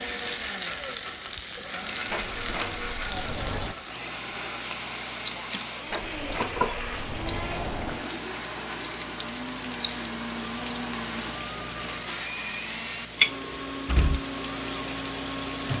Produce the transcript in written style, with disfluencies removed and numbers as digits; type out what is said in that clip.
(no speech)